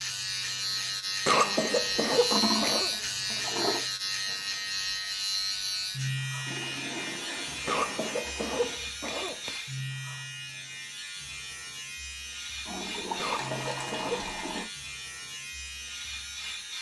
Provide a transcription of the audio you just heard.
(no speech)